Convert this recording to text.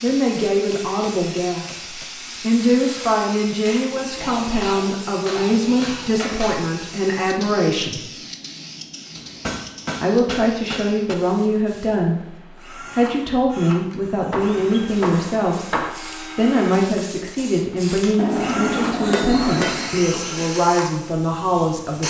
Then they gave an audible gasp, induced by an ingenuous compound of amazement, disappointment, and admiration. "I will try to show you the wrong you have done. Had you told me, without doing anything yourselves, then I might have succeeded in bringing Mrs. Mitchell to repentance." Mists were rising from the hollows of the